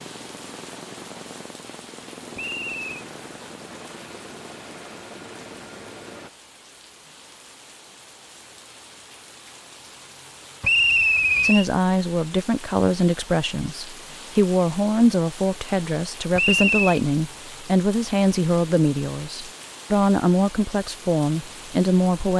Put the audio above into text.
His eyes were of different colors and expressions. He wore horns of a forked headdress to represent the lightning, and with his hands he hurled the meteors. Put on a more complex form and a more poetic